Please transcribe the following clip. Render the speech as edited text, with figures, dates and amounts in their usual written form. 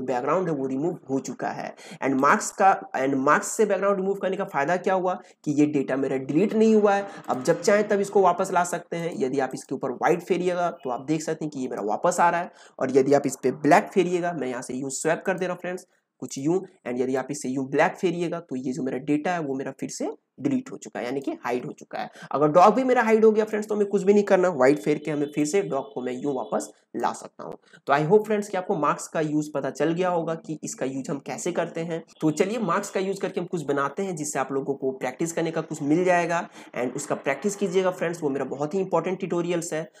Background है वो remove हो चुका है। एंड मार्क्स से बैकग्राउंड रिमूव करने का फायदा क्या हुआ कि ये डेटा मेरा डिलीट नहीं हुआ है। अब जब चाहें तब इसको वापस ला सकते हैं। यदि आप इसके ऊपर व्हाइट फेरिएगा तो आप देख सकते हैं कि ये मेरा वापस आ रहा है, और यदि आप इस पर ब्लैक फेरिएगा, मैं यहाँ से यूं स्वैप कर दे रहा हूँ फ्रेंड्स, कुछ यूं, एंड यदि आप इससे यूं ब्लैक फेरिएगा तो ये जो मेरा डेटा है वो मेरा फिर से डिलीट हो चुका है, यानी कि हाइड हो चुका है। अगर डॉग भी मेरा हाइड हो गया फ्रेंड्स तो हमें कुछ भी नहीं करना, व्हाइट फेर के हमें फिर से डॉग को मैं यूं वापस ला सकता हूं। तो आई होप फ्रेंड्स कि आपको मार्क्स का यूज पता चल गया होगा कि इसका यूज हम कैसे करते हैं। तो चलिए मार्क्स का यूज करके हम कुछ बनाते हैं जिससे आप लोगों को प्रैक्टिस करने का कुछ मिल जाएगा, एंड उसका प्रैक्टिस कीजिएगा फ्रेंड्स। वो मेरा बहुत ही इंपॉर्टेंट ट्यूटोरियल्स है।